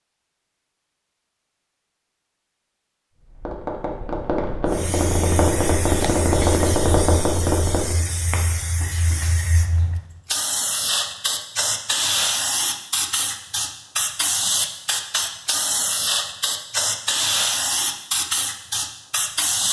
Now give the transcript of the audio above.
(no speech)